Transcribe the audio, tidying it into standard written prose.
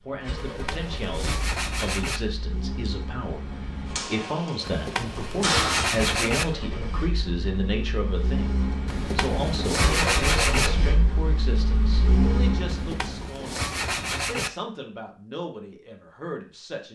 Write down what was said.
Whereas the potentiality of existence is a power, it follows that in proportion as reality increases in the nature of a thing, so also its strength for existence. It really just looks small. There's something about nobody ever heard of such